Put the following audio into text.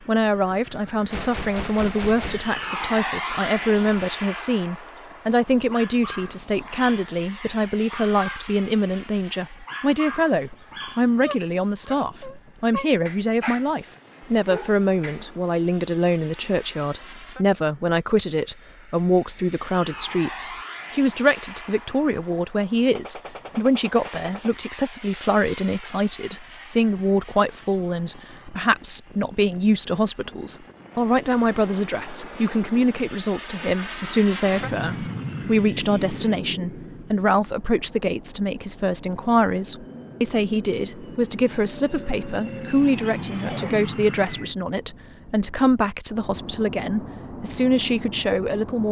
When I arrived, I found her suffering from one of the worst attacks of typhus I ever remember to have seen, and I think it my duty to state candidly that I believe her life to be in imminent danger. My dear fellow, I am regularly on the staff. I am here every day of my life. Never for a moment while I lingered alone in the churchyard. Never when I quitted it and walked through the crowded streets. He was directed to the Victoria ward where he is, and when she got there looked excessively flurried and excited, seeing the ward quite full and perhaps not being used to hospitals. I'll write down my brother's address. You can communicate results to him as soon as they occur. We reached our destination, and Ralph approached the gates to make his first inquiries. They say he did was to give her a slip of paper, coolly directing her to go to the address written on it, and to come back to the hospital again as soon as she could show a little more